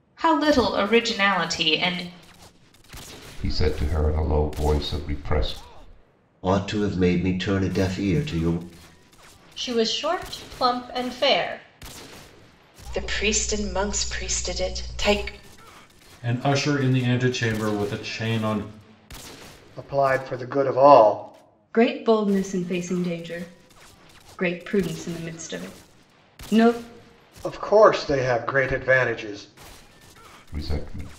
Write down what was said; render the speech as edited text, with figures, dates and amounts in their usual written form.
How little originality and... he said to her in a low voice of repressed... ought to have made me turn a deaf ear to you. She was short, plump, and fair. The priest and monks priested it. Take... An usher in the antechamber with a chain on... applied for the good of all. Great boldness in facing danger. Great prudence in the midst of it. No... Of course they have great advantages. Resentment.